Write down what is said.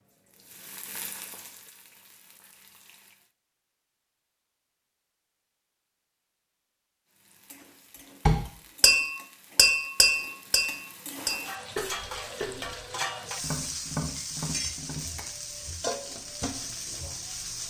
(no speech)